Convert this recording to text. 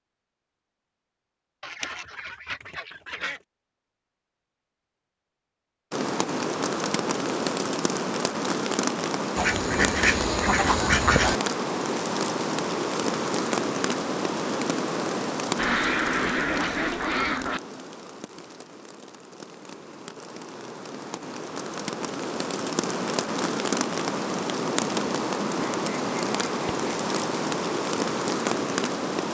(no speech)